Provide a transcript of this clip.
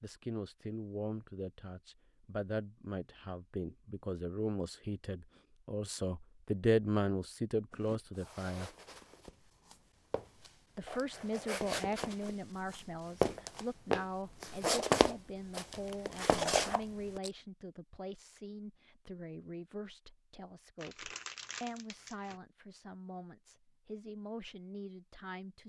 The skin was still warm to the touch, but that might have been because the room was heated. Also, the dead man was seated close to the fire. The first miserable afternoon at Marshmallows looked now as if it had been the whole of an coming relation to the place seen through a reversed telescope. Anne was silent for some moments. His emotion needed time to